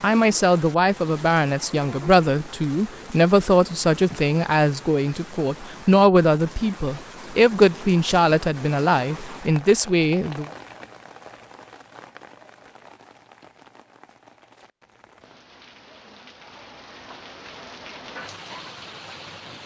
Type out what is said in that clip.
I myself, the wife of a baronet's younger brother, too, never thought of such a thing as going to court, nor with other people. If good Queen Charlotte had been alive, in this way